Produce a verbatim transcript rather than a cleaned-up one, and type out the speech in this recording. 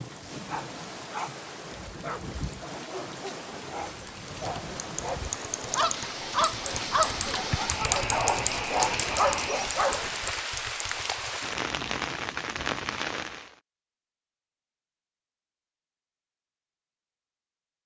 (no speech)